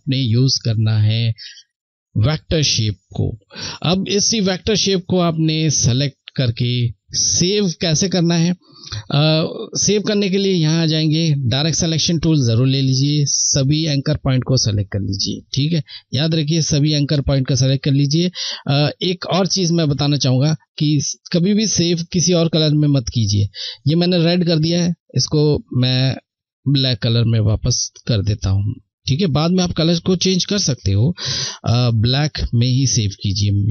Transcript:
आपने यूज करना है वेक्टर शेप को। अब इसी वेक्टर शेप को आपने सेलेक्ट करके सेव कैसे करना है, सेव करने के लिए यहाँ आ जाएंगे, डायरेक्ट सिलेक्शन टूल जरूर ले लीजिए, सभी एंकर पॉइंट को सेलेक्ट कर लीजिए। ठीक है, याद रखिए सभी एंकर पॉइंट को सेलेक्ट कर लीजिए। एक और चीज मैं बताना चाहूंगा कि कभी भी सेव किसी और कलर में मत कीजिए। ये मैंने रेड कर दिया है, इसको मैं ब्लैक कलर में वापस कर देता हूँ। ठीक है, बाद में आप कलर को चेंज कर सकते हो, ब्लैक में ही सेव कीजिए।